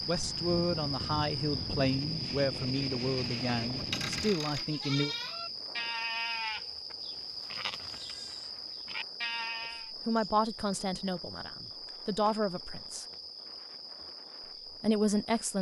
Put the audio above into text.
Westward on the high-hilled plains, where for me the world began, still I think in New... Whom I bought at Constantinople, madame, the daughter of a prince. And it was an excellent